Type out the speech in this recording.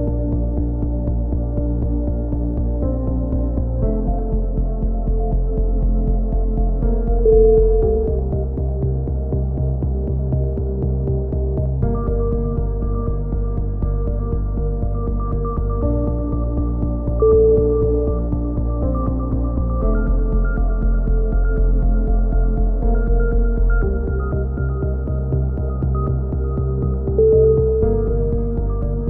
(no speech)